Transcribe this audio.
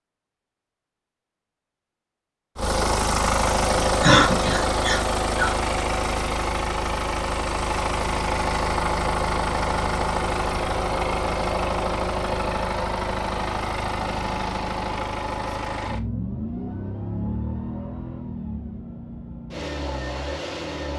(no speech)